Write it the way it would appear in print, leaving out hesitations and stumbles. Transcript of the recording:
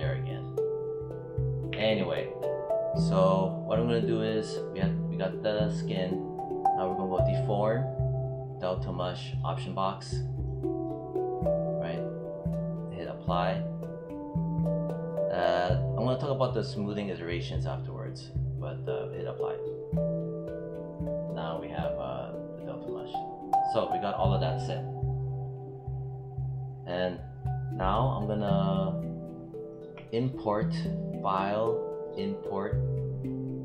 there again. Anyway, so what I'm gonna do is we got the skin. Now we're gonna go deform, Delta Mush option box. Right, hit apply. I'm gonna talk about the smoothing iterations afterwards, but hit apply. Now we have the Delta Mush. So we got all of that set. And now I'm gonna import file, import